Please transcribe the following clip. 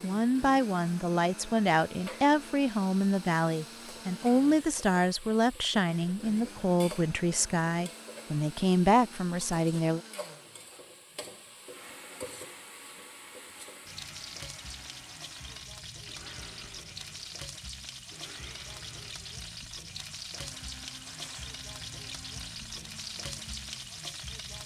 One by one, the lights went out in every home in the valley, and only the stars were left shining in the cold, wintry sky when they came back from reciting their...